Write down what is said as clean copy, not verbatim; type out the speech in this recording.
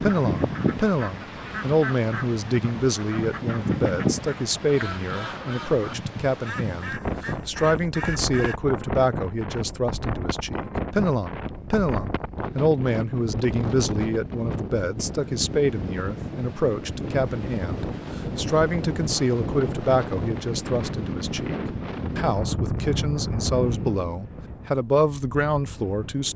Penelon. An old man who was digging busily at one of the beds stuck his spade in the earth, and approached, cap in hand, striving to conceal a quid of tobacco he had just thrust into his cheek. Penelon. An old man who was digging busily at one of the beds stuck his spade in the earth, and approached, cap in hand, striving to conceal a quid of tobacco he had just thrust into his cheek. The house, with kitchens and cellars below, had above the ground floor 2